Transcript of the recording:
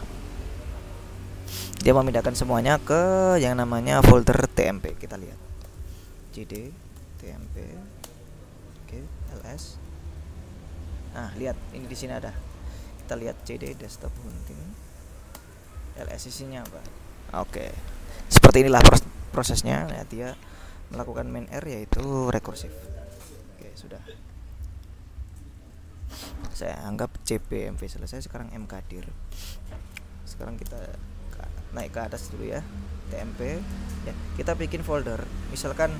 Dia memindahkan semuanya ke yang namanya folder TMP. Kita lihat cd TMP, oke, ls. Nah, lihat ini di sini ada. Kita lihat cd desktop hunting, ls isinya apa. Oke, seperti inilah prosesnya. Ya, dia melakukan main R yaitu rekursif. Oke, sudah. Saya anggap cpmv selesai. Sekarang mkdir. Sekarang kita naik ke atas dulu ya, tmp ya, kita bikin folder. Misalkan